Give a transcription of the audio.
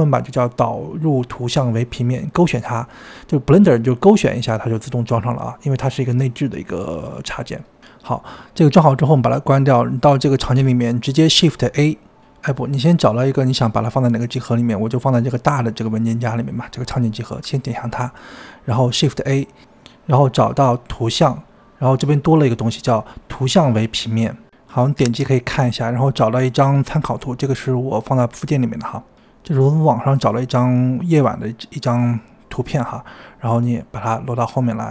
版就叫导入图像为平面，勾选它，就 Blender 就勾选一下，它就自动装上了啊，因为它是一个内置的一个插件。好，这个装好之后，我们把它关掉，你到这个场景里面直接 Shift A， 哎不，你先找到一个你想把它放在哪个集合里面，我就放在这个大的这个文件夹里面嘛，这个场景集合，先点向它，然后 Shift A， 然后找到图像，然后这边多了一个东西叫图像为平面。好，你点击可以看一下，然后找到一张参考图，这个是我放在附件里面的哈。这是我们网上找了一张夜晚的一张图片哈，然后你把它挪到后面来，